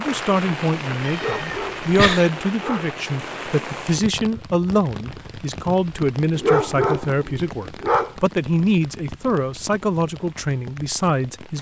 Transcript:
whatever starting point we may come, we are led to the conviction that the physician alone is called to administer psychotherapeutic work, but that he needs a thorough psychological training besides his